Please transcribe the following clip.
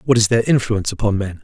What is their influence upon men?